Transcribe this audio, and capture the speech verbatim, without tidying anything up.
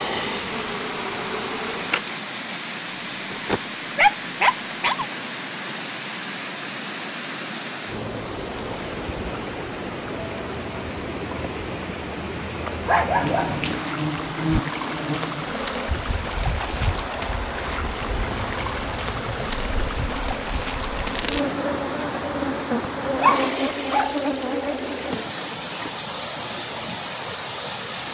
(no speech)